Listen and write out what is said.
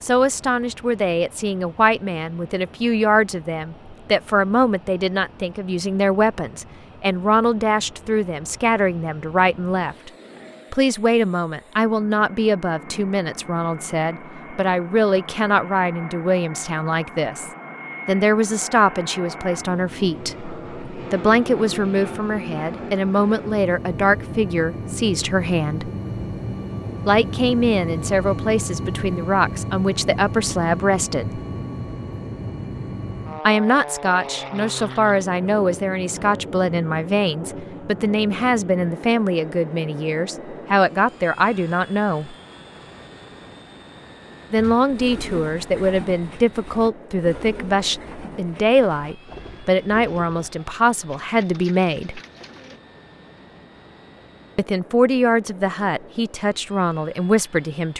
So astonished were they at seeing a white man within a few yards of them that for a moment they did not think of using their weapons, and Ronald dashed through them, scattering them to right and left. "Please wait a moment. I will not be above 2 minutes," Ronald said, "but I really cannot ride into Williamstown like this." Then there was a stop and she was placed on her feet. The blanket was removed from her head, and a moment later a dark figure seized her hand. Light came in several places between the rocks on which the upper slab rested. I am not Scotch, nor so far as I know is there any Scotch blood in my veins, but the name has been in the family a good many years. How it got there I do not know. Then long detours that would have been difficult through the thick bush in daylight, but at night were almost impossible, had to be made. Within 40 yards of the hut, he touched Ronald and whispered to him to